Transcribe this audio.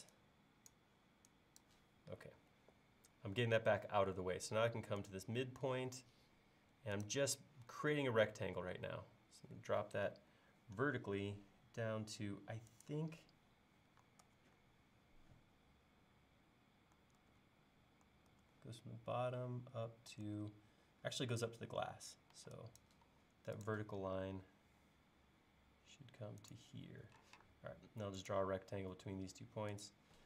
Okay, I'm getting that back out of the way. So now I can come to this midpoint, and I'm just creating a rectangle right now. So I'm going to drop that vertically down to, I think, goes from the bottom up to, actually goes up to the glass. So that vertical line should come to here. All right, now I'll just draw a rectangle between these 2 points.